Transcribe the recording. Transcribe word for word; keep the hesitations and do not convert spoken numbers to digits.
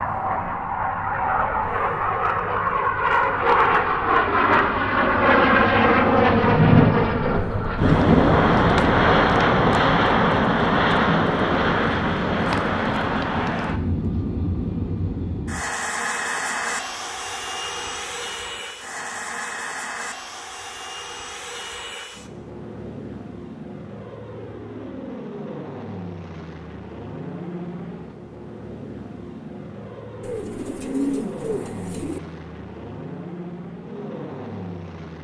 (no speech)